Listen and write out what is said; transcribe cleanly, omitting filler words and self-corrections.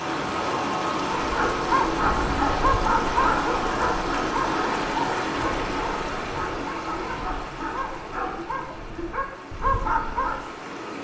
(no speech)